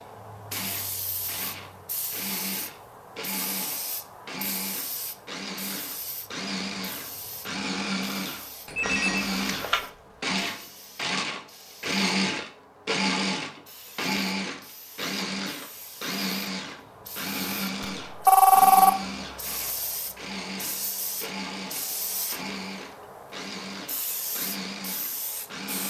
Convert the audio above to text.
(no speech)